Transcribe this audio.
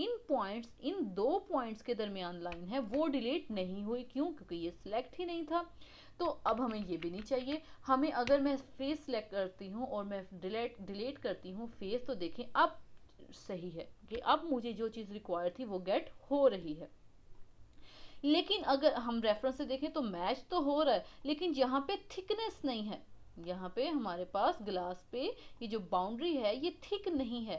इन points, इन 2 points के दरमियान line है वो डिलीट नहीं हुई। क्यों? क्योंकि ये सिलेक्ट ही नहीं था। तो अब हमें ये भी नहीं चाहिए। हमें अगर मैं फेस सिलेक्ट करती हूँ और मैं डिलीट करती हूँ फेस, तो देखें अब सही है कि अब मुझे जो चीज़ रिक्वायर थी वो गेट हो रही है। लेकिन अगर हम रेफरेंस से देखें तो मैच तो हो रहा है, लेकिन यहाँ पे थिकनेस नहीं है। यहाँ पे हमारे पास ग्लास पे ये जो बाउंड्री है ये थिक नहीं है।